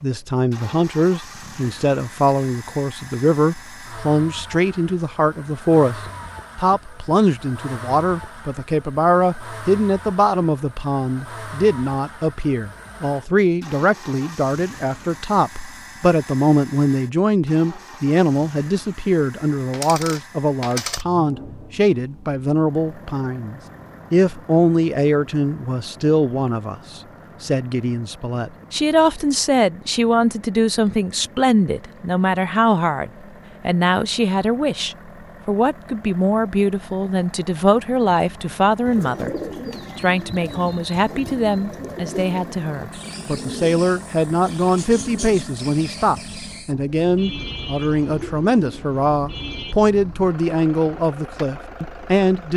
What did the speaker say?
This time the hunters, instead of following the course of the river, plunged straight into the heart of the forest. Top plunged into the water, but the capybara, hidden at the bottom of the pond, did not appear. All three directly darted after Top, but at the moment when they joined him, the animal had disappeared under the waters of a large pond, shaded by venerable pines. "If only Ayrton was still one of us," said Gideon Spilett. She had often said she wanted to do something splendid, no matter how hard, and now she had her wish. For what could be more beautiful than to devote her life to father and mother, trying to make home as happy to them as they had to her? But the sailor had not gone 50 paces when he stopped, and again, uttering a tremendous hurrah, pointed toward the angle of the cliff, and